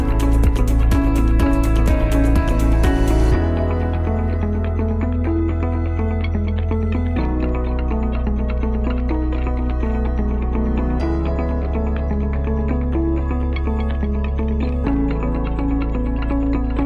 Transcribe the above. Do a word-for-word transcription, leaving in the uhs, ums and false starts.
(no speech)